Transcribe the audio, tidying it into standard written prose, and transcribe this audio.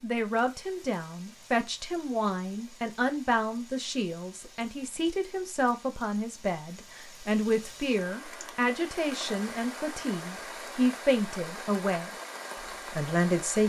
They rubbed him down, fetched him wine, and unbound the shields, and he seated himself upon his bed, and with fear, agitation, and fatigue, he fainted away, and landed safely